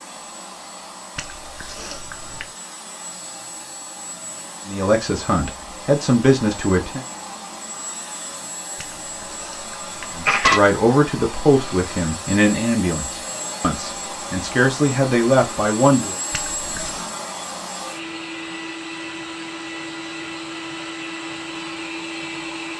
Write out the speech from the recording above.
The Alexis Hunt had some business to attend. Ride over to the post with him in an ambulance once, and scarcely had they left by one door.